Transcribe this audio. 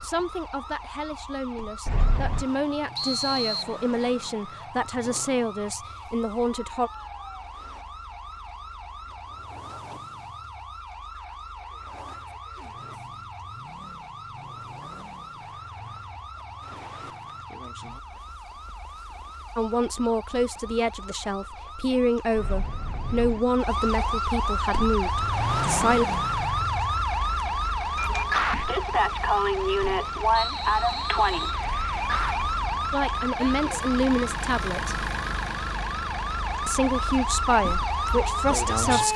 Something of that hellish loneliness, that demoniac desire for immolation that has assailed us in the haunted horror. And once more close to the edge of the shelf, peering over, no one of the metal people had moved. The silent... Dispatch calling unit 1 out of 20. Like an immense and luminous tablet. A single huge spire, which thrust itself